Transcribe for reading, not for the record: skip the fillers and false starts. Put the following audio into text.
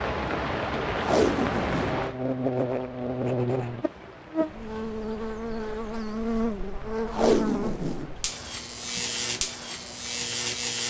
(no speech)